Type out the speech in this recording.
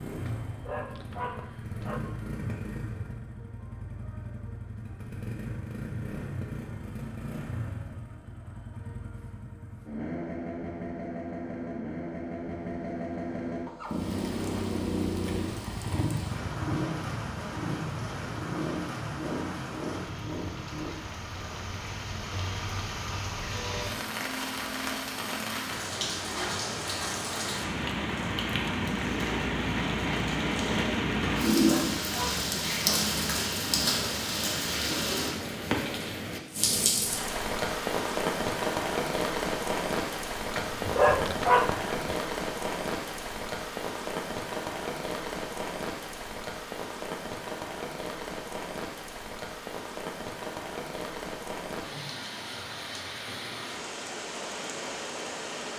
(no speech)